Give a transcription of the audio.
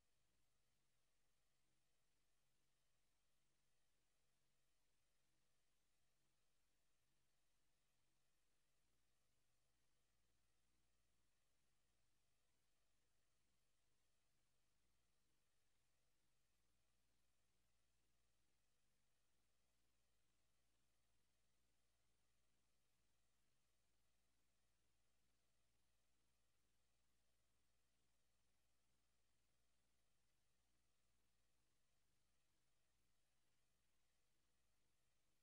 (no speech)